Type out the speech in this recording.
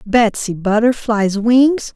Betsy Butterfly's wings